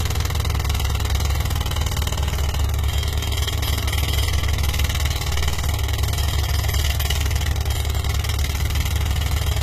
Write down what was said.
(no speech)